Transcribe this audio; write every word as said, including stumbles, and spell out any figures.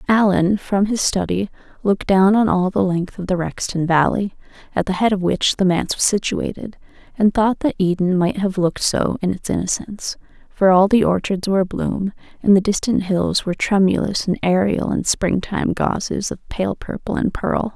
Alan, from his study, looked down on all the length of the Rexton Valley, at the head of which the manse was situated, and thought that Eden might have looked so in its innocence, for all the orchards were abloom, and the distant hills were tremulous and aerial in springtime gauzes of pale purple and pearl.